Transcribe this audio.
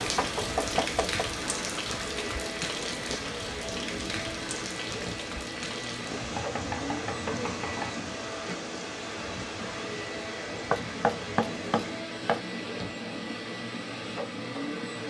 (no speech)